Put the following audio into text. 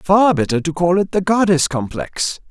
Far better to call it the goddess complex.